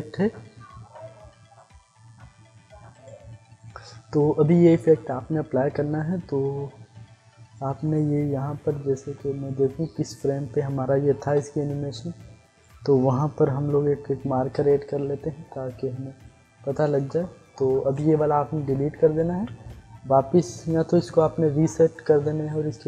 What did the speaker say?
थे। तो अभी ये इफ़ेक्ट आपने अप्लाई करना है। तो आपने ये यहाँ पर, जैसे कि मैं देखूँ किस फ्रेम पे हमारा ये था इसकी एनिमेशन, तो वहाँ पर हम लोग एक मार्कर ऐड कर लेते हैं ताकि हमें पता लग जाए। तो अभी ये वाला आपने डिलीट कर देना है, वापस या तो इसको आपने रीसेट कर देना है और इसकी